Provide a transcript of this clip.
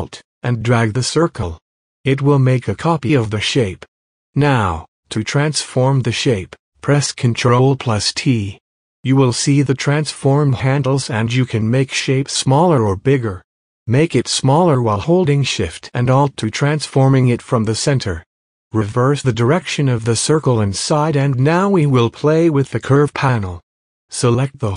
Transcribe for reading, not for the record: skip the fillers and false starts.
and drag the circle. It will make a copy of the shape. Now, to transform the shape, press Ctrl+T. You will see the transform handles and you can make shape smaller or bigger. Make it smaller while holding Shift and Alt to transforming it from the center. Reverse the direction of the circle inside and now we will play with the curve panel. Select the